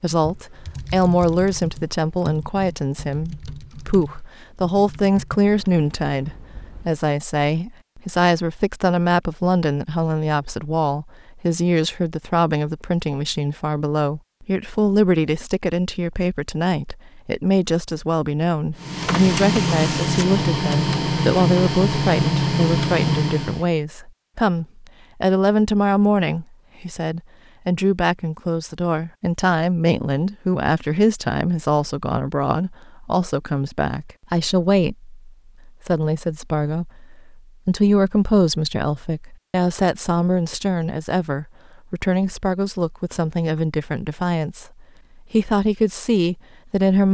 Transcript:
Result, Aylmore lures him to the temple and quietens him. Pooh, the whole thing's clear as noontide. As I say, his eyes were fixed on a map of London that hung on the opposite wall. His ears heard the throbbing of the printing machine far below. You're at full liberty to stick it into your paper tonight. It may just as well be known. And he recognized as he looked at them that while they were both frightened, they were frightened in different ways. Come, at 11 tomorrow morning, he said, and drew back and closed the door. In time, Maitland, who after his time has also gone abroad, also comes back. I shall wait, suddenly said Spargo, until you are composed, Mr. Elphick. Now sat somber and stern as ever, returning Spargo's look with something of indifferent defiance. He thought he could see that in her